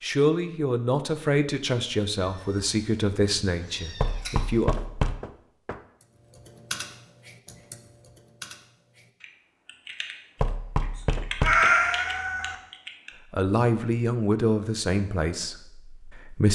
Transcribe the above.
Surely you are not afraid to trust yourself with a secret of this nature. If you are... a lively young widow of the same place,